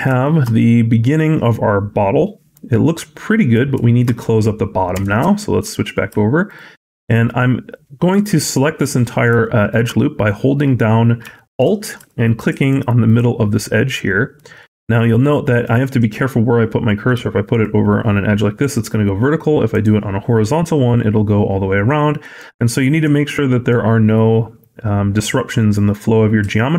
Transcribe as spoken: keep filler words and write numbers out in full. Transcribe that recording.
have the beginning of our bottle. It looks pretty good, but we need to close up the bottom now. So let's switch back over. And I'm going to select this entire uh, edge loop by holding down Alt and clicking on the middle of this edge here. Now you'll note that I have to be careful where I put my cursor. If I put it over on an edge like this, it's going to go vertical. If I do it on a horizontal one, it'll go all the way around. And so you need to make sure that there are no um, disruptions in the flow of your geometry.